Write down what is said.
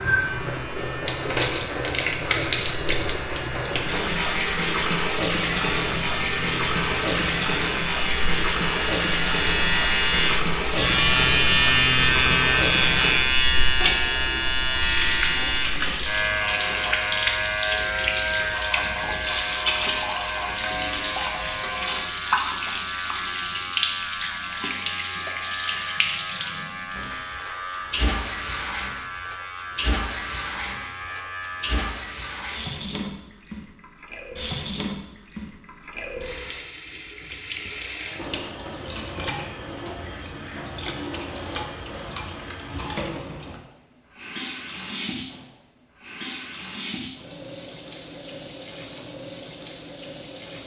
(no speech)